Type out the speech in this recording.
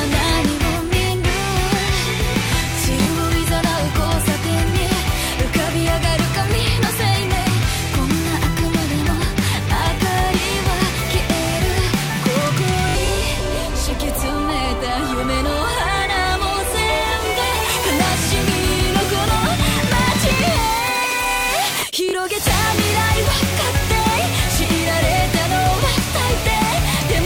(no speech)